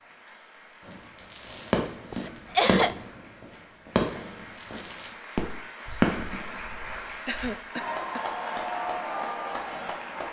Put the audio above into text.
(no speech)